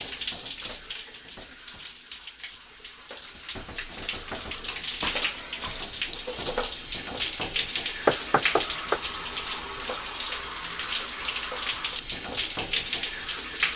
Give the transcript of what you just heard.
(no speech)